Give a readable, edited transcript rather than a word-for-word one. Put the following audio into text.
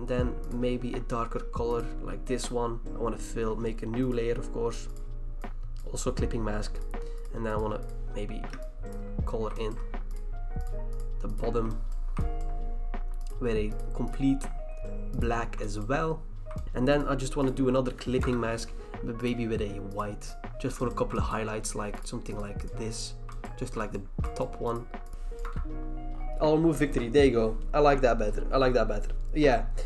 And then maybe a darker color like this one. I want to make a new layer, of course, also clipping mask, and then I want to maybe color in the bottom with a complete black as well. And then I just want to do another clipping mask, but maybe with a white, just for a couple of highlights, like something like this, just like the top one. I'll remove Victory, there you go. I like that better, I like that better. Yeah.